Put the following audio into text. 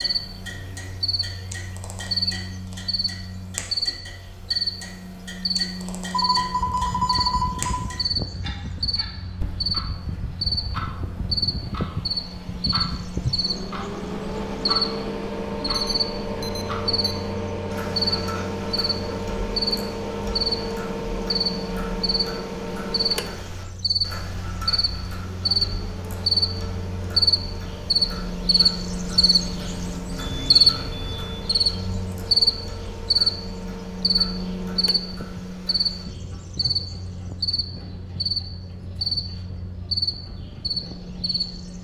(no speech)